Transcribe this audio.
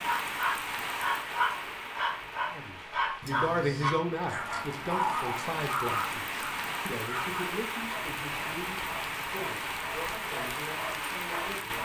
Regarding his own acts with doubtful side glances, there was a religion of his